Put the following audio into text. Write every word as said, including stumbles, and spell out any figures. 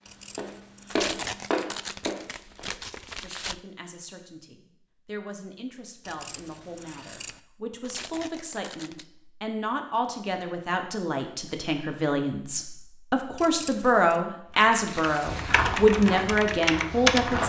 was taken as a certainty. There was an interest felt in the whole matter, which was full of excitement, and not altogether without delight to the Tankervillians. Of course the borough, as a borough, would never again hold up its